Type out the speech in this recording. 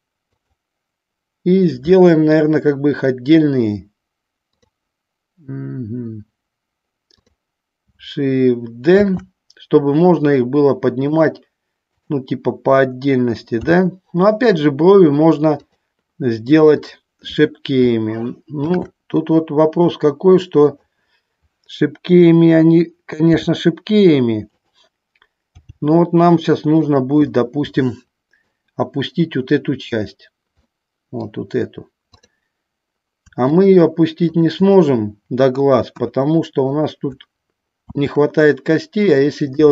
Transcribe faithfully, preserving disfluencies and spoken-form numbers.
И сделаем, наверное, как бы их отдельные. Угу. Shift-D, чтобы можно их было поднимать, ну, типа по отдельности, да. Но опять же, брови можно сделать шипкеями. Ну, тут вот вопрос какой, что шипкеями они, конечно, шипкеями. Но вот нам сейчас нужно будет, допустим, опустить вот эту часть. Вот, вот эту. А мы ее опустить не сможем до глаз, потому что у нас тут не хватает костей. А если делать